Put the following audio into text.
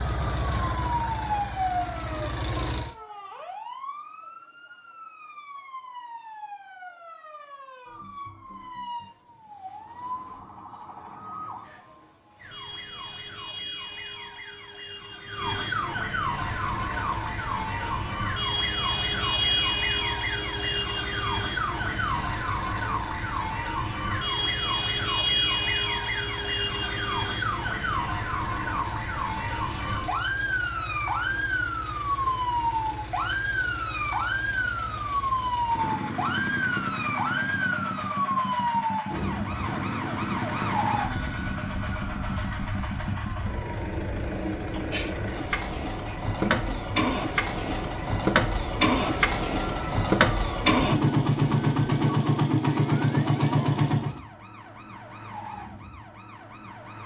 (no speech)